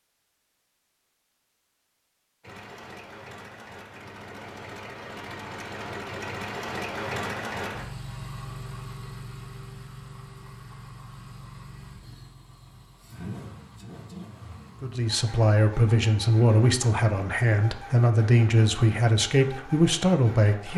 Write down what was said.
Goodley's supply of provisions and water we still had on hand, and other dangers we had escaped, we were startled by